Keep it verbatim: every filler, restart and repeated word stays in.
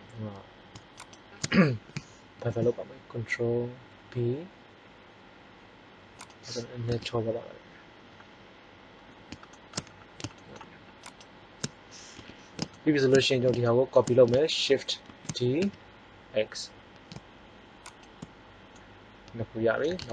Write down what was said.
ถ้าเราก็ไป control P แล้วก็เนี่ยโชว์มาแล้วပြီးပြီဆိုလို့ရှိရင်ကျွန်တော်ဒီဟာကို copy လုပ်မယ် shift D X နှစ်ခုရပြီ